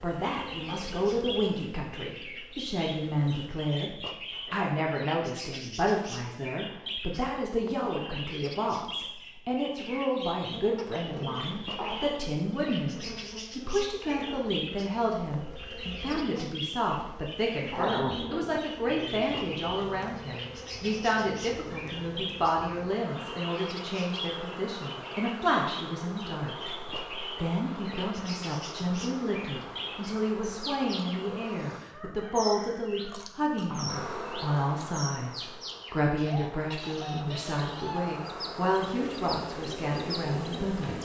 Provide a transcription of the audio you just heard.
For that you must go to the Winkie Country," the Shaggy Man declared. "I've never noticed any butterflies there, but that is the Yellow Country of Oz, and it's ruled by a good friend of mine, the Tin Woodman." He pushed against the leaf that held him, found it to be soft but thick and firm. It was like a great bandage all around him, and he found it difficult to move his body or limbs in order to change their position. In a flash he was in the dark. Then he felt himself gently lifted until he was swaying in the air with the folds of the leaf hugging him on all sides. Grubby underbrush grew on either side of the way, while huge rocks were scattered around above him.